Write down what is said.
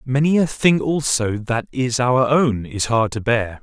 Many a thing also that is our own is hard to bear.